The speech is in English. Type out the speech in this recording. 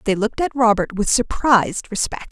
They looked at Robert with surprised respect.